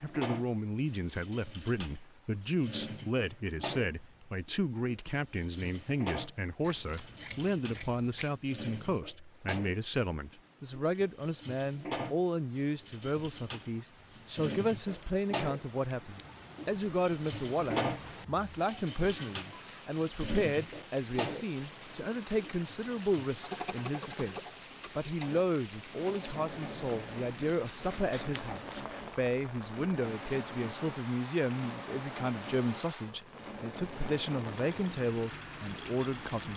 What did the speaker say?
After the Roman legions had left Britain, the Jutes, led, it is said, by two great captains named Hengist and Horsa, landed upon the southeastern coast and made a settlement. This rugged, honest man, all unused to verbal subtleties, shall give us his plain account of what happened. As regarded Mr. Wallace, Mark liked him personally, and was prepared, as we have seen, to undertake considerable risks in his defence. But he loathed with all his heart and soul the idea of supper at his house. Bay, whose window appeared to be a sort of museum of every kind of German sausage, they took possession of a vacant table and ordered coffee.